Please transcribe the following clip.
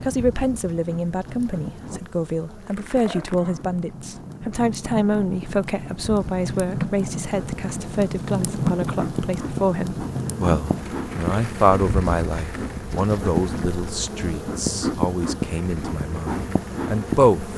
"Because he repents of living in bad company," said Gorville, "and prefers you to all his bandits." From time to time only, Fouquet, absorbed by his work, raised his head to cast a furtive glance upon a clock placed before him. "Well, when I thought over my life, one of those little streets always came into my mind, and both